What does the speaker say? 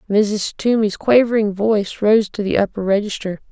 Mrs. Toomey's quavering voice rose to the upper register.